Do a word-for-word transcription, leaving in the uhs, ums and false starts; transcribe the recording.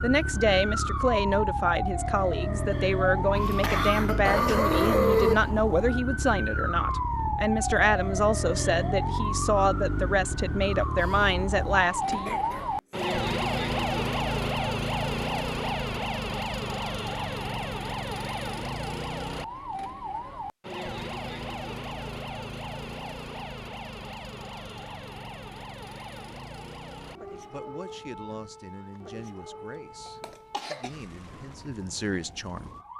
The next day, Mister Clay notified his colleagues that they were going to make a damned bad movie, and he did not know whether he would sign it or not. And Mister Adams also said that he saw that the rest had made up their minds at last to But what she had lost in an ingenuous grace, she gained in pensive and serious charm.